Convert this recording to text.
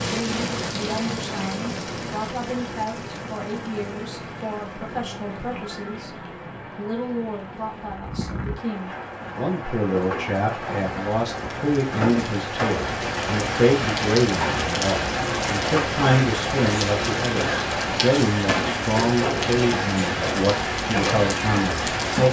The undersigned, while having kept for 8 years, for professional purposes, Little Lord Thought-Pass of the King. One poor little chap had lost a complete end of his tail, and afraid degrading it at all, and took time to swim like the others, forgetting that a strong, fully end is what he was held accountable.